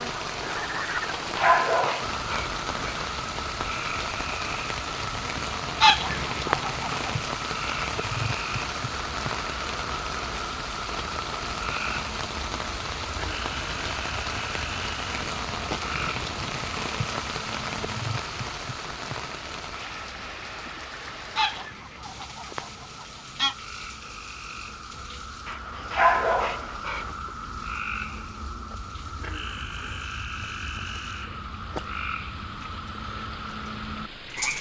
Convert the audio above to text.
(no speech)